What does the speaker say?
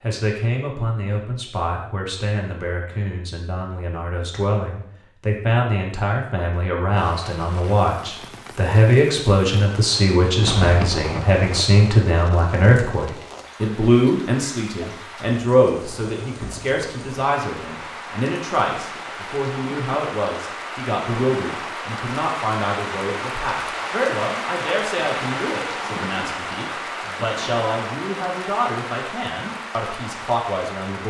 As they came upon the open spot where stand the barracoons and Don Leonardo's dwelling, they found the entire family aroused and on the watch, the heavy explosion of the Sea Witch's magazine having seemed to them like an earthquake. It blew and sleeted and drove so that he could scarce keep his eyes open, and in a trice, before he knew how it was, he got bewildered and could not find either way of the path. "Very well, I dare say I can do it," said the master thief. "But shall I really have your daughter if I can?" Got a piece clockwise around the